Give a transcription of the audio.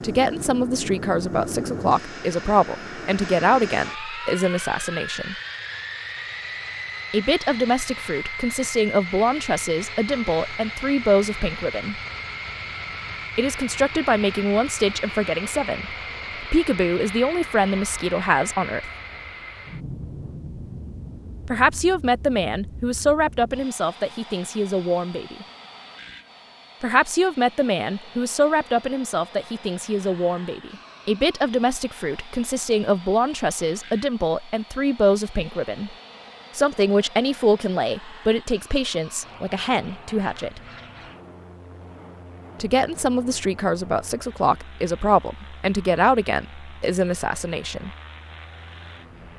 To get in some of the streetcars about 6 o'clock is a problem, and to get out again is an assassination. A bit of domestic fruit consisting of blonde tresses, a dimple, and 3 bows of pink ribbon. It is constructed by making 1 stitch and forgetting 7. Peekaboo is the only friend the mosquito has on Earth. Perhaps you have met the man who is so wrapped up in himself that he thinks he is a warm baby. Perhaps you have met the man who is so wrapped up in himself that he thinks he is a warm baby. A bit of domestic fruit consisting of blonde tresses, a dimple, and 3 bows of pink ribbon. Something which any fool can lay, but it takes patience, like a hen, to hatch it. To get in some of the streetcars about 6 o'clock is a problem, and to get out again is an assassination.